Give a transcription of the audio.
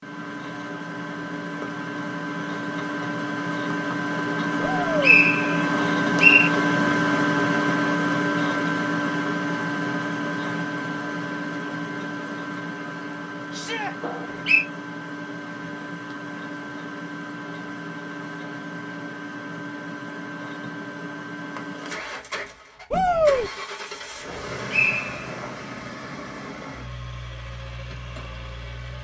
(no speech)